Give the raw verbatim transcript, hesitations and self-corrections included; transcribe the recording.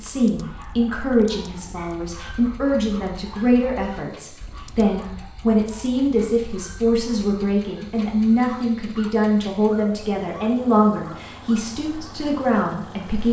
seeing, encouraging his followers, and urging them to greater efforts. Then, when it seemed as if his forces were breaking and that nothing could be done to hold them together any longer, he stooped to the ground and picking